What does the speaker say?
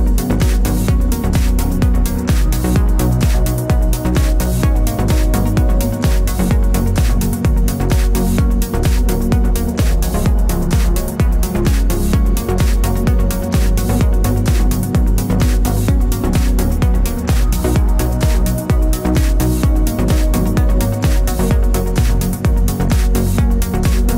(no speech)